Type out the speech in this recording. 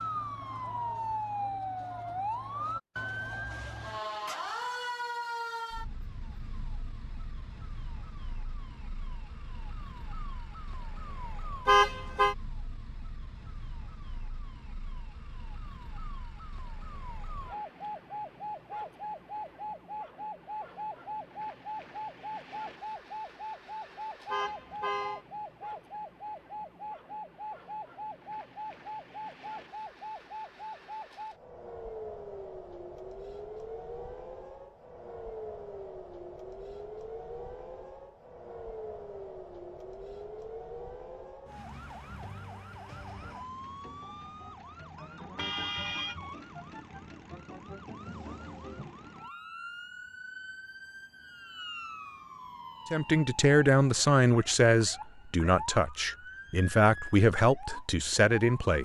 Attempting to tear down the sign which says, "Do not touch." In fact, we have helped to set it in place.